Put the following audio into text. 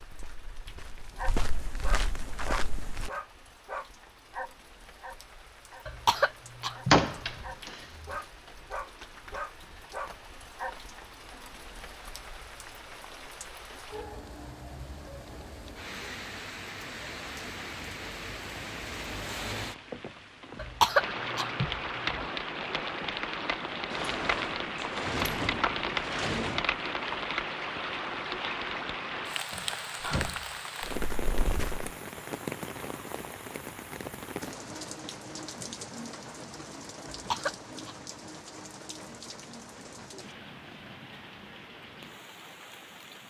(no speech)